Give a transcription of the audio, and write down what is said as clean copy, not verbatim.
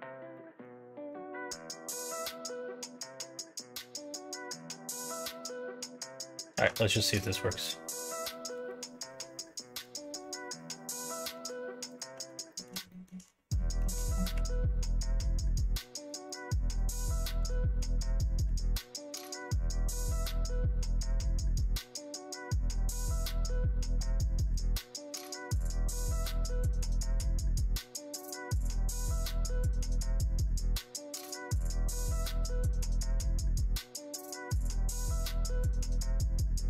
Alright, let's just see if this works.